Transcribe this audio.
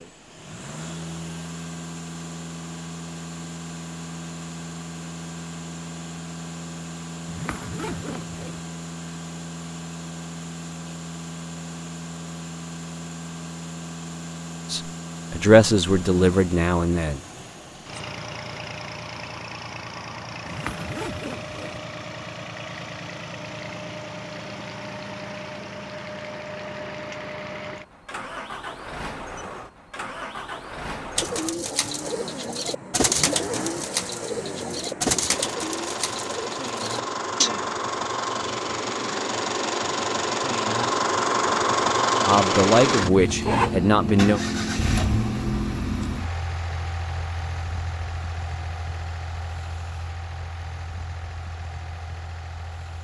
Addresses were delivered now and then. The like of which had not been known.